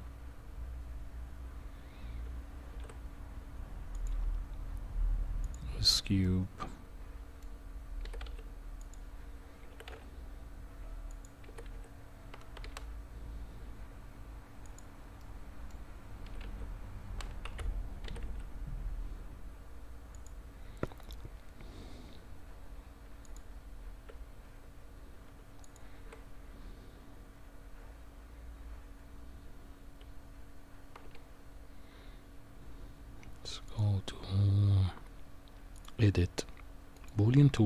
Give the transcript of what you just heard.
This cube. Let's go to edit Boolean tool.